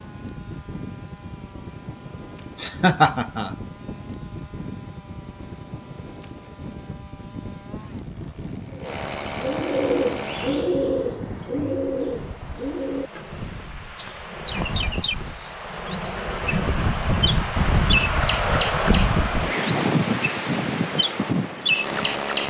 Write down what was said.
(no speech)